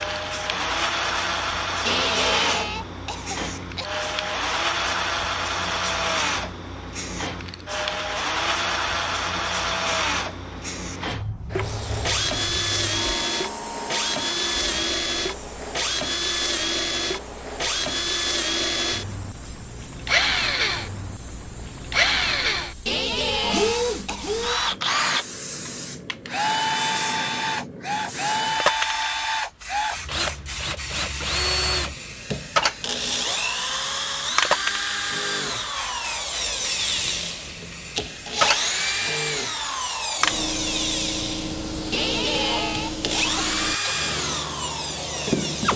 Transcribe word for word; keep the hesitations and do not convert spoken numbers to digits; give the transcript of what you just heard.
(no speech)